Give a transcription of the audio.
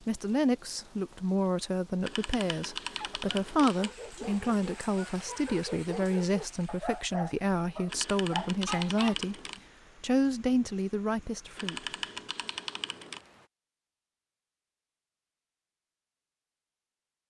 Mr. Lennox looked more at her than at the pears, but her father, inclined to cull fastidiously the very zest and perfection of the hour he had stolen from his anxiety, chose daintily the ripest fruit.